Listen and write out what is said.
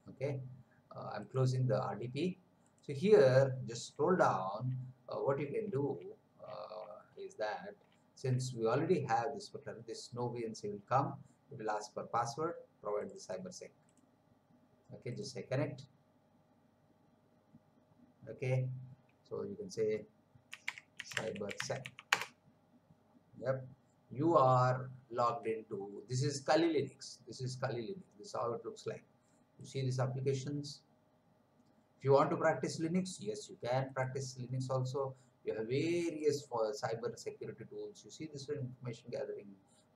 Okay, I'm closing the RDP. So here, just scroll down. What you can do is that since we already have this button, this no VNC will come. It will ask for password. Provide the CyberSync. Okay, just say connect. Okay, so you can say CyberSync. Yep, you are logged into. This is Kali Linux. This is how it looks like. You see these applications. If you want to practice Linux, yes, you can practice Linux also. You have various cyber security tools. You see this information gathering,